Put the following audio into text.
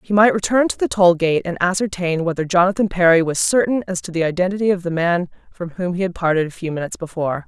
He might return to the toll gate and ascertain whether Jonathan Perry was certain as to the identity of the man from whom he had parted a few minutes before.